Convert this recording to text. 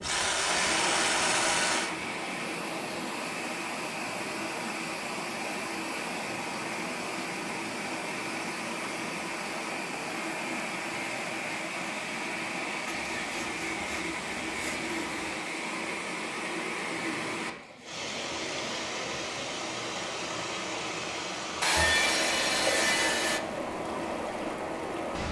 (no speech)